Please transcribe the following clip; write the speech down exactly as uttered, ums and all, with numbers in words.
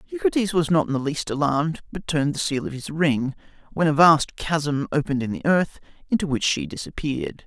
Eucrates was not in the least alarmed, but turned the seal of his ring, when a vast chasm opened in the earth, into which she disappeared.